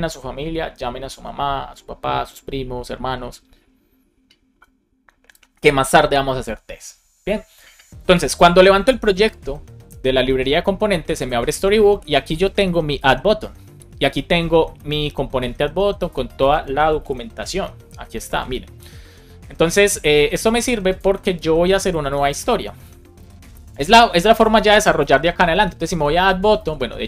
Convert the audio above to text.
a su familia, llamen a su mamá, a su papá, a sus primos, hermanos, que más tarde vamos a hacer test. Bien, entonces cuando levanto el proyecto de la librería de componentes, se me abre Storybook y aquí yo tengo mi Add Button. Y aquí tengo mi componente Add Button con toda la documentación. Aquí está, miren. Entonces, esto me sirve porque yo voy a hacer una nueva historia. Es la forma ya de desarrollar de acá en adelante. Entonces, si me voy a Add Button, bueno, de